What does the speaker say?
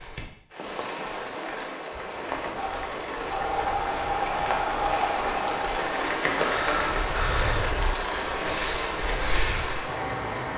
(no speech)